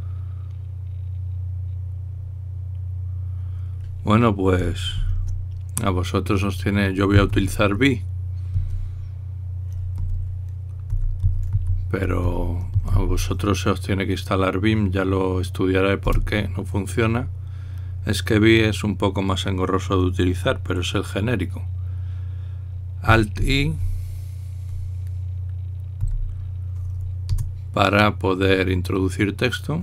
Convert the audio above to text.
Bueno, pues a vosotros os tiene... Yo voy a utilizar B, pero a vosotros se os tiene que instalar Vim. Ya lo estudiaré por qué no funciona. Es que B es un poco más engorroso de utilizar, pero es el genérico. Alt-I para poder introducir texto.